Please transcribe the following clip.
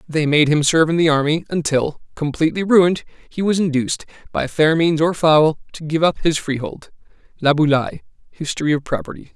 They made him serve in the army until, completely ruined, he was induced, by fair means or foul, to give up his freehold. La Boulaye, History of Property.